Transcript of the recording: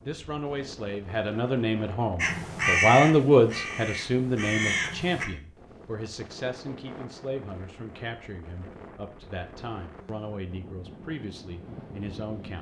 This runaway slave had another name at home, but while in the woods had assumed the name of Champion for his success in keeping slave hunters from capturing him up to that time. Runaway Negroes previously in his own county.